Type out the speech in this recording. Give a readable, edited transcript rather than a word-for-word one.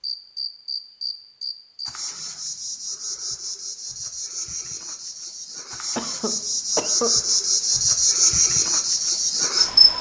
(no speech)